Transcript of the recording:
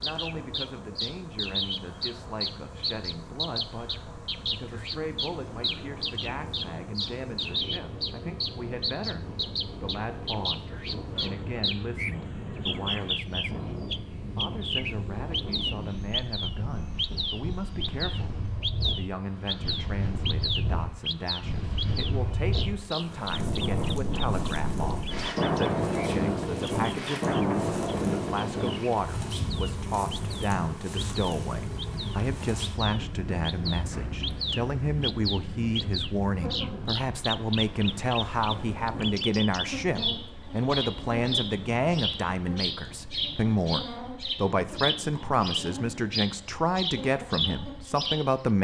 not only because of the danger and the dislike of shedding blood, but because a stray bullet might pierce the gas bag and damage the ship. I think we had better. The lad paused, and again listened to the wireless message. Father says Eradicate saw the man have a gun, but we must be careful. The young inventor translated the dots and dashes. It will take you some time to get to a telegraph office. There's a package of food and a flask of water was tossed down to the stowaway. I have just flashed to Dad a message, telling him that we will heed his warning. Perhaps that will make him tell how he happened to get in our ship, and what are the plans of the gang of diamond makers. Nothing more. Though by threats and promises Mr. Jenks tried to get from him something about the